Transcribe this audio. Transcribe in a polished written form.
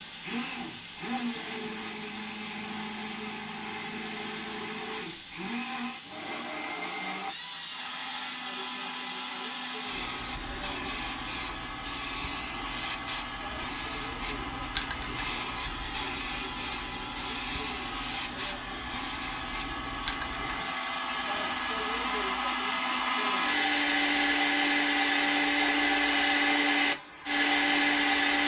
(no speech)